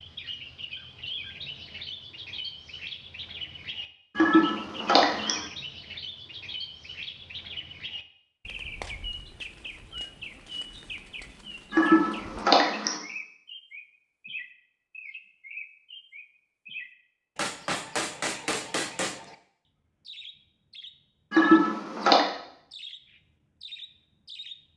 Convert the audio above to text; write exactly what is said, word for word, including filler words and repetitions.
(no speech)